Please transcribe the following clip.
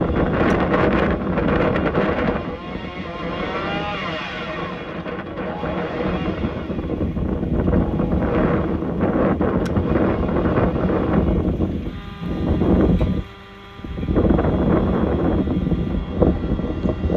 (no speech)